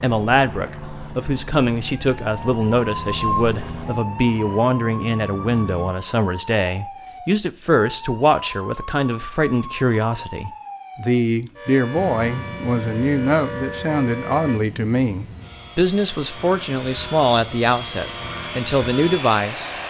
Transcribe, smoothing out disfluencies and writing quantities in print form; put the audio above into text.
Emma Ladbruk, of whose coming she took as little notice as she would of a bee wandering in at a window on a summer's day, used at first to watch her with a kind of frightened curiosity. The "dear boy" was a new note that sounded oddly to me. Business was fortunately small at the outset, until the new device,